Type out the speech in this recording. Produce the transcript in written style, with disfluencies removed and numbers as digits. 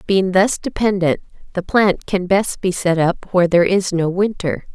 Being thus dependent, the plant can best be set up where there is no winter.